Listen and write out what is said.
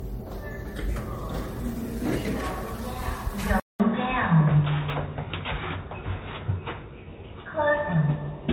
(no speech)